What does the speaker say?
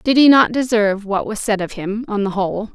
Did he not deserve what was said of him, on the whole?